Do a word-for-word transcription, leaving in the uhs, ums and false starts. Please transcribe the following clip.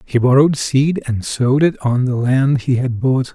He borrowed seed and sowed it on the land he had bought